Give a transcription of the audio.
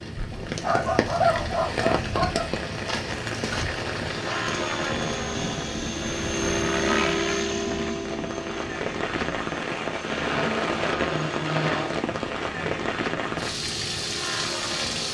(no speech)